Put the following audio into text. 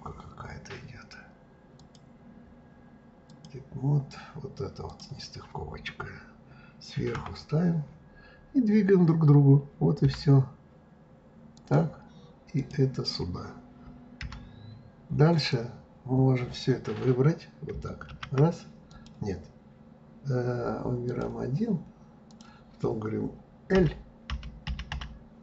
какая-то идет. Вот это вот нестыковочка. Сверху ставим и двигаем друг к другу. Вот и все. Так. И это сюда. Дальше мы можем все это выбрать. Вот так. Раз. Нет. Выбираем один. Потом говорим L.